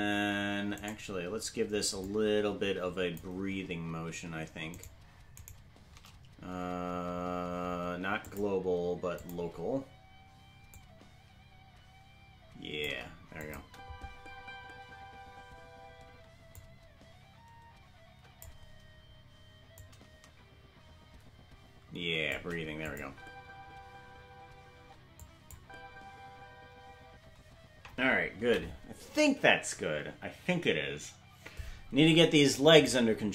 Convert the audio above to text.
And actually, let's give this a little bit of a breathing motion, I think. Not global, but local. Yeah, there we go. Yeah, breathing, there we go. Alright, good. I think that's good. I think it is. Need to get these legs under control.